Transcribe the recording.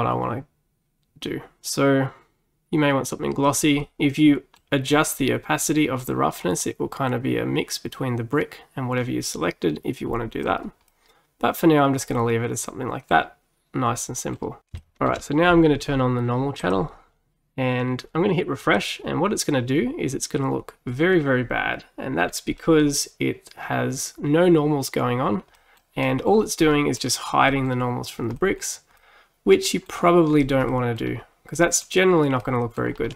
what I want to do. So you may want something glossy. If you adjust the opacity of the roughness, it will kind of be a mix between the brick and whatever you selected if you want to do that. But for now, I'm just going to leave it as something like that. Nice and simple. All right, so now I'm going to turn on the normal channel and I'm going to hit refresh. And what it's going to do is it's going to look very, very bad. And that's because it has no normals going on. And all it's doing is just hiding the normals from the bricks, which you probably don't want to do, because that's generally not going to look very good.